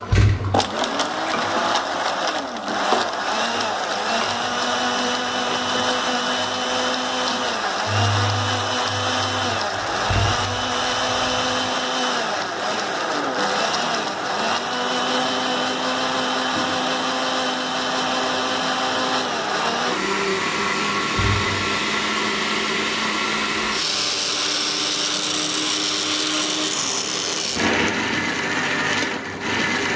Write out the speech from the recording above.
(no speech)